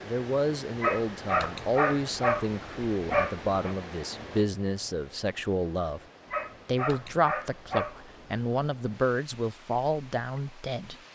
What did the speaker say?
There was in the old time always something cruel at the bottom of this business of sexual love. They will drop the cloak, and one of the birds will fall down dead.